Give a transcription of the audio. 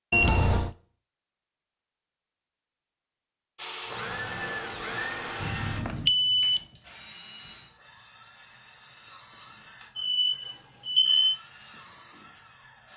(no speech)